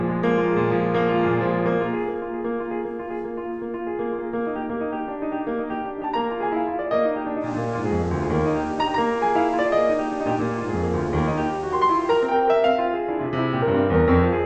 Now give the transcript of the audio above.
(no speech)